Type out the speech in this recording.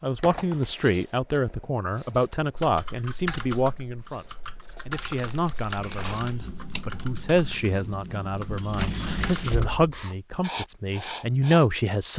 I was walking in the street, out there at the corner, about 10 o'clock, and he seemed to be walking in front. And if she has not gone out of her mind... But who says she has not gone out of her mind? Kisses and hugs me, comforts me, and you know she has